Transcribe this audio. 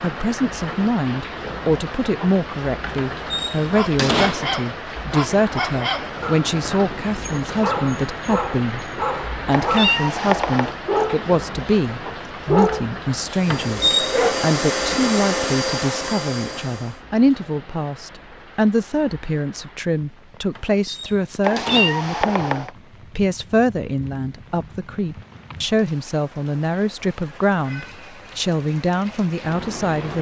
Her presence of mind, or to put it more correctly, her ready audacity, deserted her when she saw Catherine's husband that had been, and Catherine's husband that was to be, meeting as strangers, and but too likely to discover each other. An interval passed, and the third appearance of Trim took place through a third hole in the paling, pierced further inland up the creek, to show himself on the narrow strip of ground shelving down from the outer side of the